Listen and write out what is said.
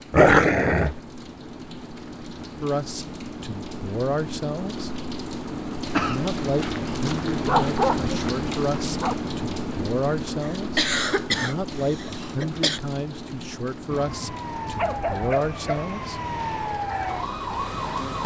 for us to bore ourselves. Not like $100 too short for us to bore ourselves. Not life 100 times too short for us to bore ourselves.